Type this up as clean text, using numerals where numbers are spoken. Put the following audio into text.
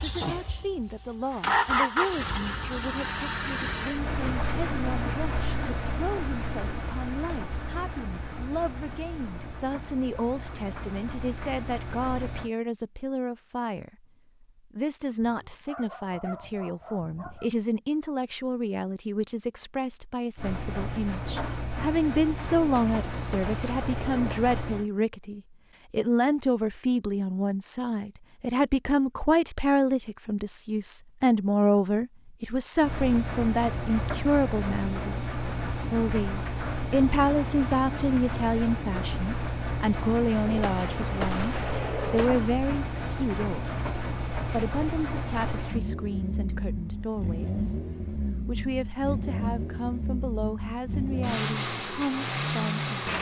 It did not seem that the law and the village nature would have pictured a twinkling headlong rush to throw himself upon life, happiness, love regained. Thus in the Old Testament it is said that God appeared as a pillar of fire. This does not signify the material form. It is an intellectual reality which is expressed by a sensible image. Having been so long out of service, it had become dreadfully rickety. It leant over feebly on one side. It had become quite paralytic from disuse, and moreover, it was suffering from that incurable malady, old age. In palaces after the Italian fashion, and Corleone Lodge was one, there were very few doors, but abundance of tapestry screens and curtained doorways, which we have held to have come from below has in reality come from above.